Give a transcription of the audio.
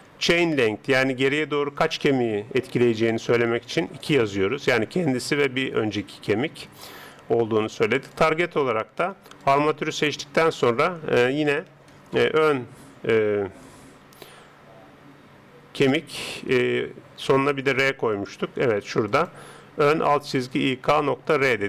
chain length, yani geriye doğru kaç kemiği etkileyeceğini söylemek için 2 yazıyoruz. Yani kendisi ve bir önceki kemik olduğunu söyledik. Target olarak da armatürü seçtikten sonra yine ön kemik sonuna bir de R koymuştuk. Evet, şurada ön alt çizgi İK nokta R dedik.